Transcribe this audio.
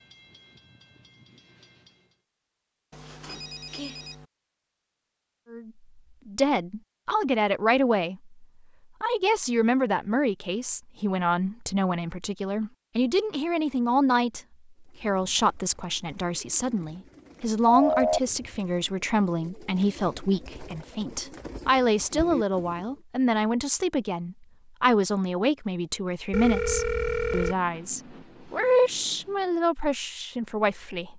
Dead. I'll get at it right away. I guess you remember that Murray case," he went on, to no one in particular. "And you didn't hear anything all night?" Carol shot this question at Darcy suddenly. His long, artistic fingers were trembling, and he felt weak and faint. "I lay still a little while, and then I went to sleep again. I was only awake maybe 2 or 3 minutes." His eyes. "Where's my little present for wifely?"